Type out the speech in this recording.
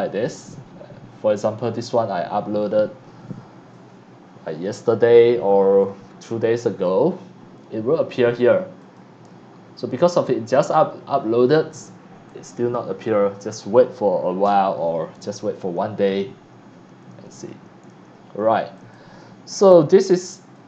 like this. For example, this one I uploaded yesterday or 2 days ago. It will appear here. So because of it just uploaded, it still not appear. Just wait for a while or just wait for 1 day and see. Right. So this is